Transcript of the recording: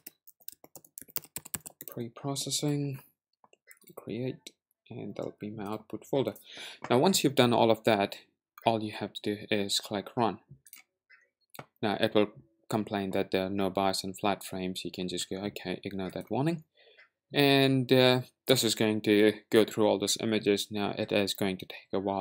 Pre-processing, create, and that'll be my output folder. Now once you've done all of that, all you have to do is click run. Now it will complain that there are no bars and flat frames. You can just go okay, ignore that warning, and this is going to go through all those images. Now it is going to take a while